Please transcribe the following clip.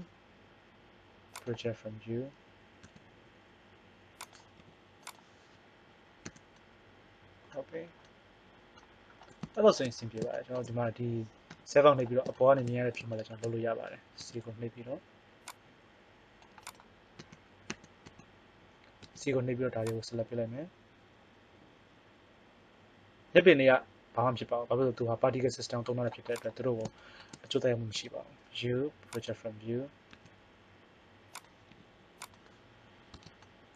Project from you. Okay. အဲ့လိုဆိုရင် simple ပါတယ်ကျွန်တော်ဒီမှာဒီ 7 နေပြီးတော့အပေါ်ကနေမြင်ရတဲ့ဖြစ်မှလည်းကျွန်တော်လုပ်လို့ရပါတယ် C ကိုနှိပ်ပြီးတော့ C ကိုနှိပ်ပြီးတော့ဒါတွေကို select ပြလိုက်မယ်လက်ပင်တွေကဘာမှဖြစ်ပါဘူးဘာဖြစ်လို့သူက particle system သုံးတာဖြစ်တဲ့အတွက်သူတို့ကိုအကျိုးသက်ရောက်မှုမရှိပါဘူး view project from view